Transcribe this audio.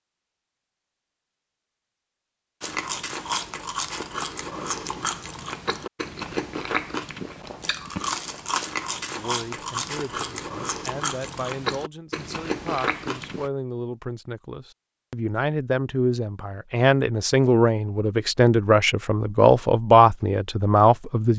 Worried and irritated, and that by indulgence in silly talk he was spoiling the little Prince Nicholas, united them to his empire, and in a single reign would have extended Russia from the Gulf of Bothnia to the mouth of the